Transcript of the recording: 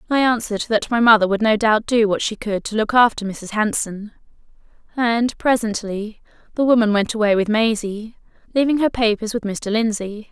I answered that my mother would no doubt do what she could to look after Mrs. Hanson, and presently the woman went away with Maisie, leaving her papers with Mr. Lindsay.